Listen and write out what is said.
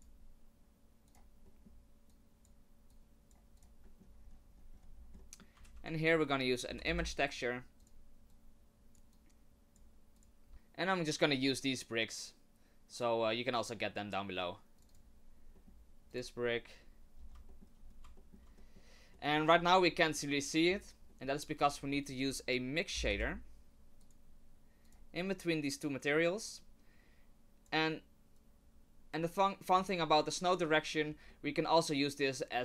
And here we're going to use an image texture. And I'm just going to use these bricks. So you can also get them down below. This brick. And right now we can't really see it. And that is because we need to use a mix shader in between these two materials. And the fun thing about the snow direction, we can also use this